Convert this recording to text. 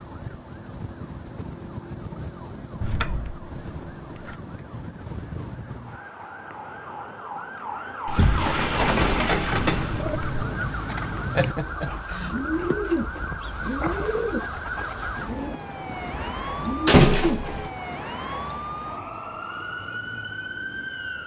(no speech)